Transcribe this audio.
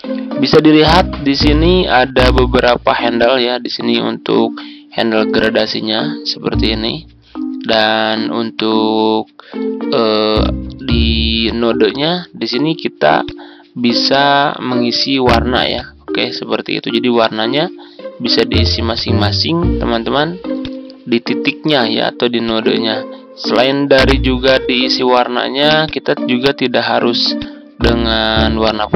Bisa dilihat di sini ada beberapa handle ya, di sini untuk handle gradasinya seperti ini, dan untuk di nodenya di sini kita bisa mengisi warna ya. Oke, seperti itu. Jadi warnanya bisa diisi masing-masing teman-teman di titiknya ya, atau di nodenya. Selain dari juga diisi warnanya, kita juga tidak harus dengan warna